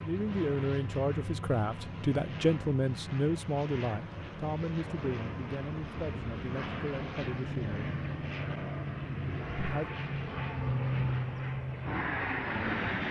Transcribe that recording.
Leaving the owner in charge of his craft, to that gentleman's no small delight, Tom and Mr. Brady began an inspection of the electrical and heavy machinery.